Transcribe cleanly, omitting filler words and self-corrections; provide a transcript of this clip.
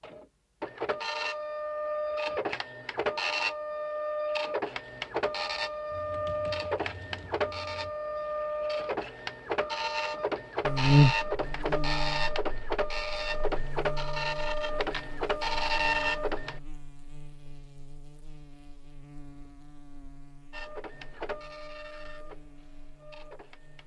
(no speech)